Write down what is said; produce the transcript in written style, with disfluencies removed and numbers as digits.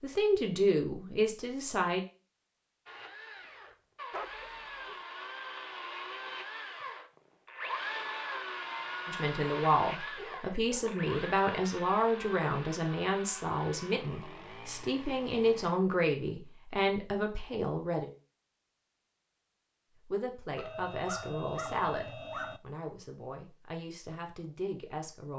The thing to do is to decide in the wall, a piece of meat about as large around as a man's size mitten, steeping in its own gravy, and of a pale reddish, with a plate of escarole salad. When I was a boy, I used to have to dig escarole